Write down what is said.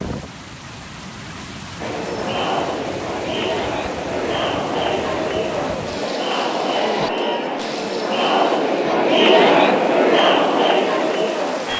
(no speech)